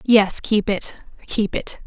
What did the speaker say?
Yes, keep it. Keep it.